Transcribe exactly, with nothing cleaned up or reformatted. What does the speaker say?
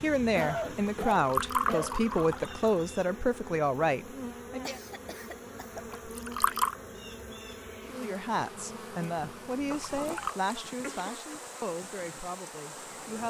Here and there, in the crowd, those people with the clothes that are perfectly alright. Your hats and the, what do you say? Last year's fashion? Oh, very probably. You have